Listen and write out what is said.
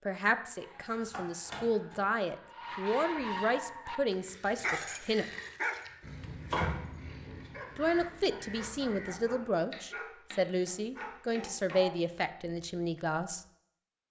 Perhaps it comes from the school diet. Watery rice pudding spiced with peanut. "Do I look fit to be seen with this little brooch?" said Lucy, going to survey the effect in the chimney glass.